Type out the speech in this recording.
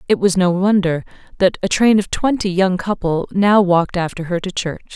It was no wonder that a train of 20 young couple now walked after her to church.